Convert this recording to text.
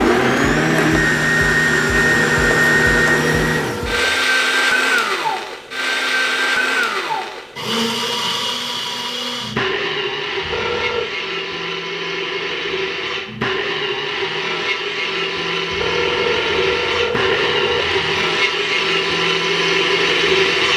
(no speech)